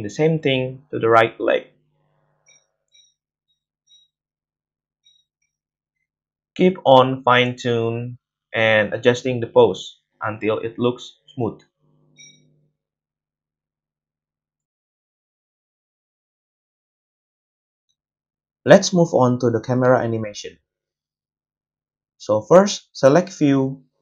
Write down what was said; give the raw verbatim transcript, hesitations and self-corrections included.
The same thing to the right leg. Keep on fine-tune and adjusting the pose until it looks smooth. Let's move on to the camera animation. So first, select view